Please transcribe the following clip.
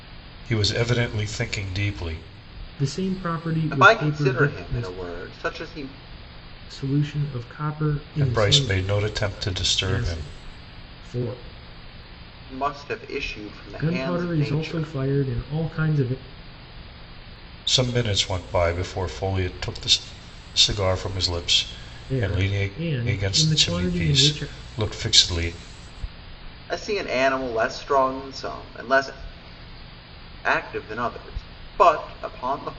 He was evidently thinking deeply. The same property. If I consider him, in a word, such as he. Solution of copper. And Bryce made no attempt to disturb him. 4. Must have issued from the hands of nature. Gunpowder is also fired in all kinds of. Some minutes went by before Folliot took the cigar from his lips and, leaning against the chimney-piece, looked fixedly. I see an animal less strong than some, and less active than others, but, upon the